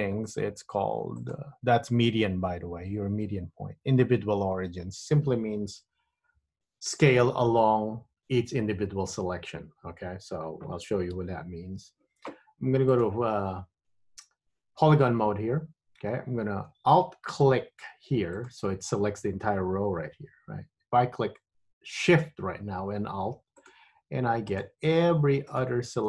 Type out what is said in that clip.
things, it's called, that's median, by the way, your median point. Individual origins simply means scale along each individual selection. Okay, so I'll show you what that means. I'm gonna go to polygon mode here. Okay, I'm gonna alt click here, so it selects the entire row right here, right? If I click shift right now and alt, and I get every other selection